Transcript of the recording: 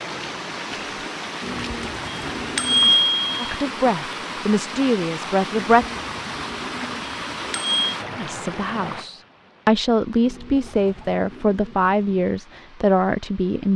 Active breath, the mysterious breath, the breath of the house. I shall at least be safe there for the 5 years that are to be